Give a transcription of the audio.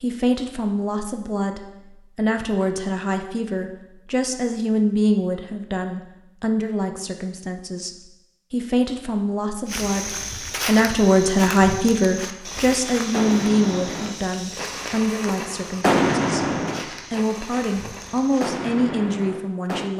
He fainted from loss of blood, and afterwards had a high fever, just as a human being would have done under like circumstances. He fainted from loss of blood, and afterwards had a high fever, just as a human being would have done under like circumstances, and while parting, almost any injury from one she